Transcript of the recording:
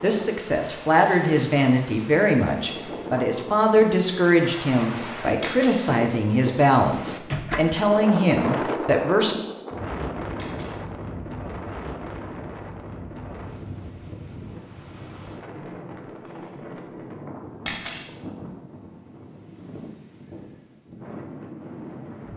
This success flattered his vanity very much, but his father discouraged him by criticizing his ballads and telling him that verse